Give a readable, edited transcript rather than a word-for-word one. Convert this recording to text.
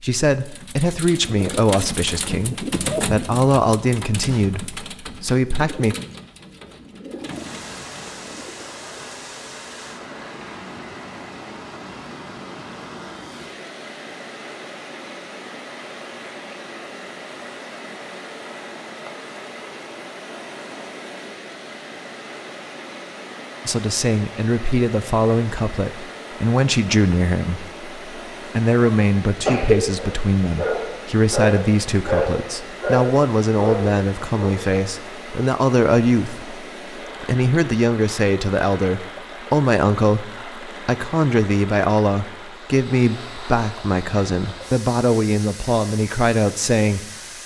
She said, "It hath reached me, O auspicious king, that Ala al-Din continued. So he packed me also to sing and repeated the following couplet, and when she drew near him, and there remained but 2 paces between them, he recited these 2 couplets. Now one was an old man of comely face, and the other a youth. And he heard the younger say to the elder, O my uncle, I conjure thee by Allah, give me back my cousin, the Badawi in the plum, and he cried out saying,